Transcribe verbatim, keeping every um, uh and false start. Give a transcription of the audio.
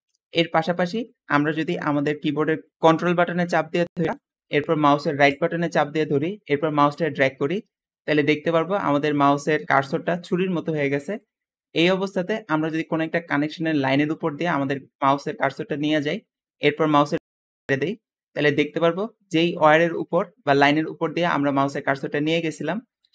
এর পাশাপাশি আমরা যদি আমাদের কিবোর্ডের কন্ট্রোল বাটনে চাপ দিয়ে ধরি, এরপর মাউসের রাইট বাটনে চাপ দিয়ে ধরি, এরপর মাউসটা ড্র্যাগ করি, তাহলে দেখতে পারবো আমাদের মাউসের কার্সরটা ছুরির মতো হয়ে গেছে। এই অবস্থাতে আমরা যদি কোনো একটা কানেকশনের লাইনের উপর দিয়ে আমাদের মাউসের কার্সরটা নিয়ে যাই, এরপর মাউসের দেই, তাহলে দেখতে পারবো যেই ওয়্যারের উপর বা লাইনের উপর দিয়ে আমরা মাউসের কার্সরটা নিয়ে গেছিলাম